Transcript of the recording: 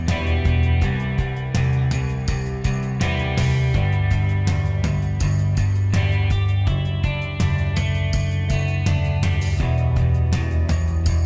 (no speech)